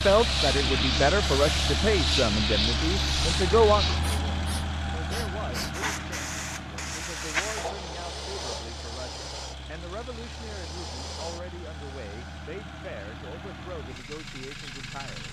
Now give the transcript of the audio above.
felt that it would be better for us to pay some indemnity than to go on. Well, there was because the war is turning out favorably for Russia, and the revolutionary movement already underway bade fair to overthrow the negotiations entirely.